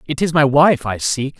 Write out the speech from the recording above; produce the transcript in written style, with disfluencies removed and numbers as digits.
It is my wife I seek.